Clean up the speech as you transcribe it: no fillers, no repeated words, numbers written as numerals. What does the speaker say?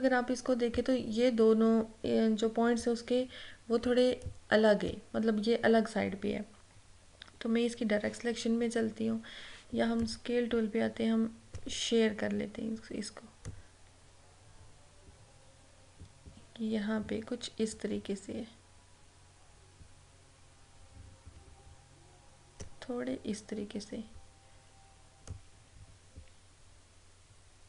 अगर आप इसको देखें तो ये दोनों जो पॉइंट्स है उसके वो थोड़े अलग है, मतलब ये अलग साइड पे है। तो मैं इसकी डायरेक्ट सिलेक्शन में चलती हूँ, या हम स्केल टूल पे आते हैं, हम शेयर कर लेते हैं इसको यहाँ पे कुछ इस तरीके से है, थोड़े इस तरीके से।